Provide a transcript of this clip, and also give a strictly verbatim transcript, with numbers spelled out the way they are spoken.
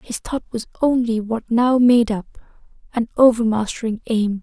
His thought was only what now made up an overmastering aim.